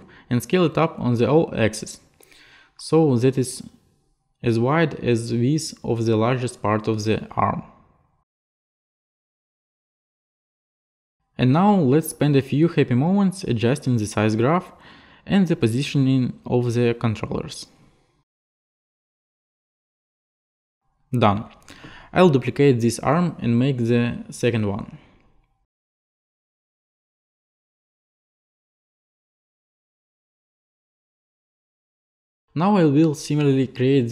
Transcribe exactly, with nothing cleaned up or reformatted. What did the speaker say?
and scale it up on the y-axis, so that is as wide as the width of the largest part of the arm. And now let's spend a few happy moments adjusting the size graph and the positioning of the controllers. Done. I'll duplicate this arm and make the second one. Now I will similarly create